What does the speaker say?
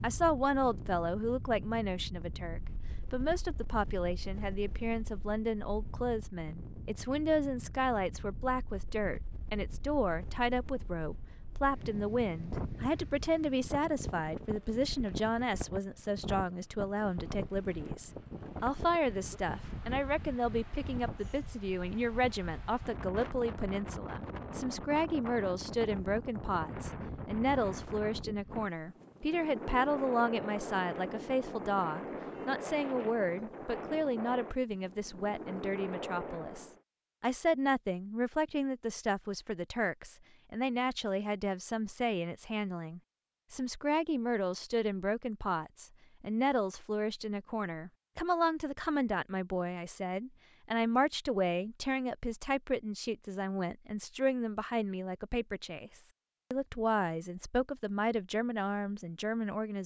I saw one old fellow who looked like my notion of a Turk, but most of the population had the appearance of London old clothes men. Its windows and skylights were black with dirt, and its door, tied up with rope, flapped in the wind. I had to pretend to be satisfied, for the position of John S. wasn't so strong as to allow him to take liberties. I'll fire this stuff, and I reckon they'll be picking up the bits of you and your regiment off the Gallipoli Peninsula." Some scraggy myrtles stood in broken pots, and nettles flourished in a corner. Peter had paddled along at my side like a faithful dog, not saying a word, but clearly not approving of this wet and dirty metropolis. I said nothing, reflecting that the stuff was for the Turks, and they naturally had to have some say in its handling. Some scraggy myrtles stood in broken pots, and nettles flourished in a corner. "Come along to the commandant, my boy," I said, and I marched away, tearing up his typewritten sheets as I went, and strewing them behind me like a paper chase. He looked wise, and spoke of the might of German arms and German organization.